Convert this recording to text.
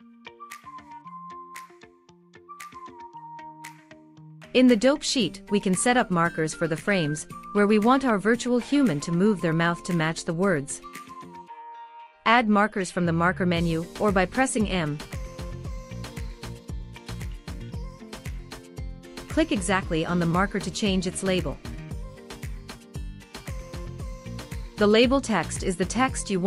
In the dope sheet, we can set up markers for the frames, where we want our virtual human to move their mouth to match the words. Add markers from the marker menu, or by pressing M. Click exactly on the marker to change its label. The label text is the text you want.